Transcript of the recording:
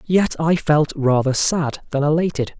Yet I felt rather sad than elated.